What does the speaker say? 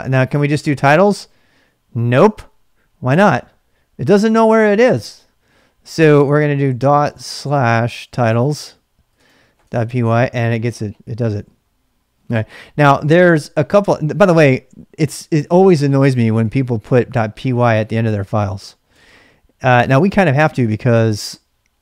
Now, can we just do titles? Nope. Why not? It doesn't know where it is. So we're going to do ./titles.py, and it gets it. It does it. All right. Now, there's a couple. By the way, it always annoys me when people put .py at the end of their files. Now, we kind of have to because